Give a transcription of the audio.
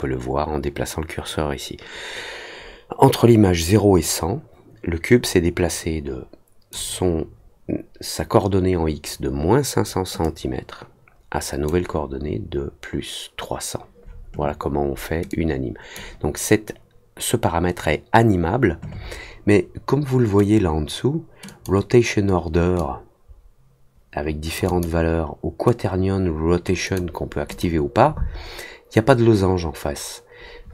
peut le voir en déplaçant le curseur ici. Entre l'image 0 et 100, le cube s'est déplacé de sa coordonnée en X de moins 500 cm à sa nouvelle coordonnée de plus 300. Voilà comment on fait une anime. Donc ce paramètre est animable, mais comme vous le voyez là en dessous, rotation order avec différentes valeurs ou quaternion rotation qu'on peut activer ou pas, il n'y a pas de losange en face.